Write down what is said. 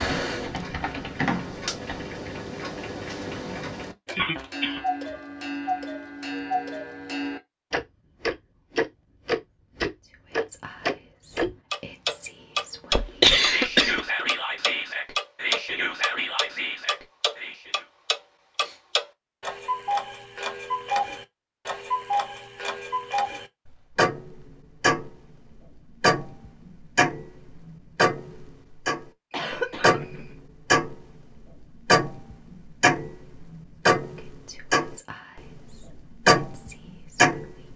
To its eyes, it sees what we see. Into its eyes, it sees what we